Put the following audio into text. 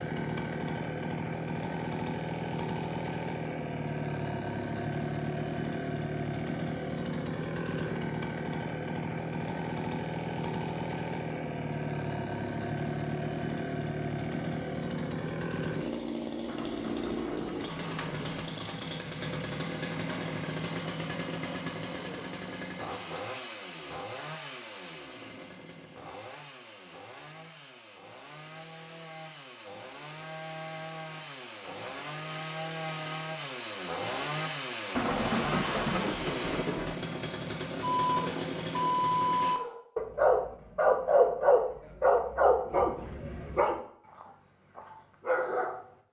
(no speech)